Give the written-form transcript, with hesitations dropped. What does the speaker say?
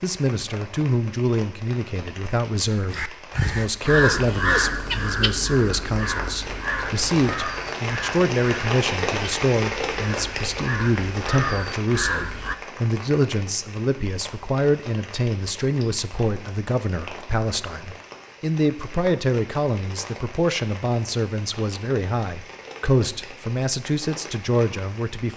This minister, to whom Julian communicated without reserve his most careless levities and his most serious counsels, received an extraordinary commission to restore in its pristine beauty the temple of Jerusalem, and the diligence of Alypius required and obtained the strenuous support of the governor of Palestine. In the proprietary colonies the proportion of bond servants was very high. Coast from Massachusetts to Georgia were to be